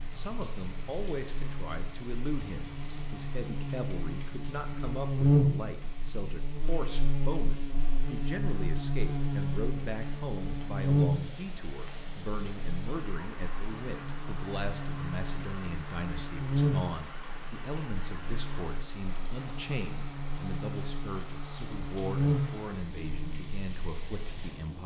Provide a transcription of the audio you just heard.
Some of them always contrived to elude him. His heavy cavalry could not come up with the light Seljuk horse bowmen, who generally escaped and rode back home by a long detour, burning and murdering as they went. Till the last of the Macedonian dynasty was gone, the elements of discord seemed unchained, and the double scourge of civil war and foreign invasion began to afflict the empire.